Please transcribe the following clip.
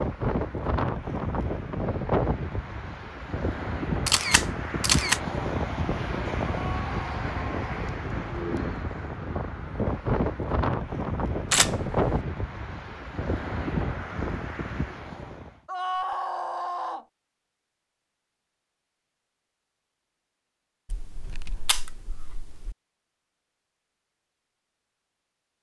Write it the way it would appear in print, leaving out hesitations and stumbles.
(no speech)